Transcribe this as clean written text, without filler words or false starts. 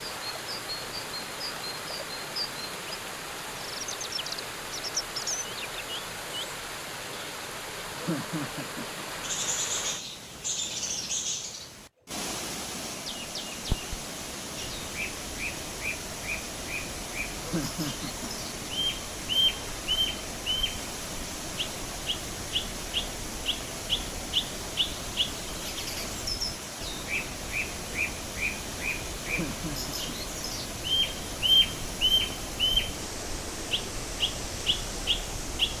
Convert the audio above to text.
(no speech)